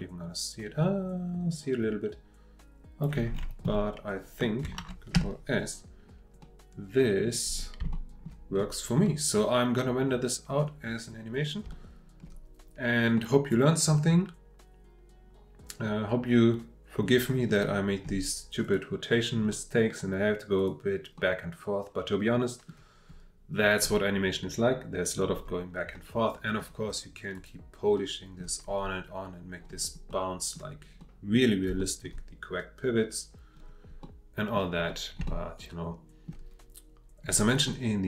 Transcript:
Even gonna see it. See it a little bit. Okay, but I think Control S, this works for me. So I'm gonna render this out as an animation and hope you learned something. Hope you forgive me that I made these stupid rotation mistakes and I have to go a bit back and forth, but to be honest, that's what animation is like. There's a lot of going back and forth, and of course you can keep polishing this on and make this bounce like really realistic, the correct pivots and all that. But you know, as I mentioned in